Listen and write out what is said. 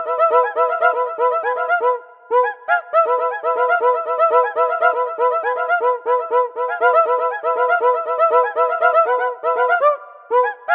(no speech)